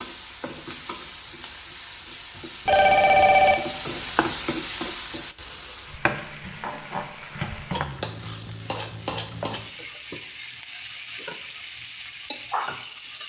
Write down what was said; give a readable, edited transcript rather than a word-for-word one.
(no speech)